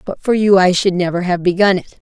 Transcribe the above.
But for you, I should never have begun it.